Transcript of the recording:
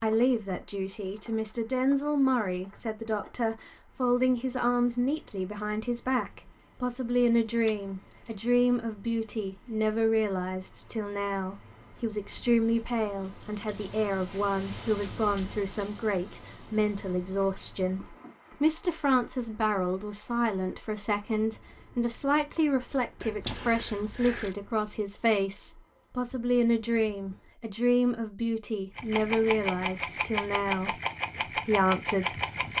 "I leave that duty to Mr. Denzil Murray," said the Doctor, folding his arms neatly behind his back. "Possibly in a dream of beauty never realized till now." He was extremely pale, and had the air of one who has gone through some great mental exhaustion. Mr. Francis Barold was silent for a second, and a slightly reflective expression flitted across his face. "Possibly in a dream of beauty never realized till now," he answered,